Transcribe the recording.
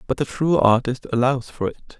but a true artist allows for it.